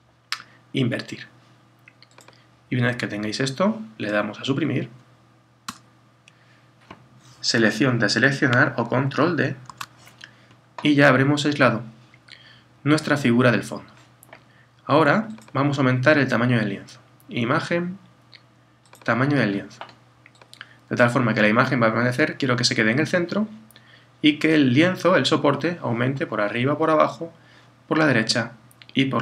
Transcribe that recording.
invertir. Y una vez que tengáis esto, le damos a suprimir, selección de seleccionar o control D, y ya habremos aislado nuestra figura del fondo. Ahora vamos a aumentar el tamaño del lienzo. Imagen, tamaño del lienzo. De tal forma que la imagen va a permanecer, quiero que se quede en el centro y que el lienzo, el soporte, aumente por arriba, por abajo, por la derecha y por